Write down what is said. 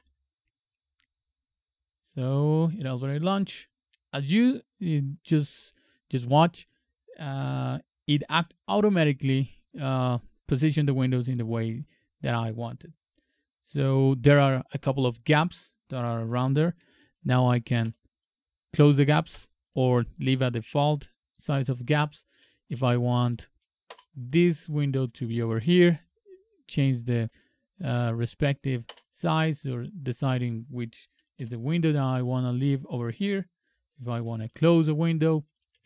So it already launched. As you just watch, it automatically position the windows in the way that I wanted. So there are a couple of gaps that are around there. Now I can close the gaps or leave a default size of gaps. If I want this window to be over here, change the respective size, or deciding which is the window that I want to leave over here. If I want to close a window,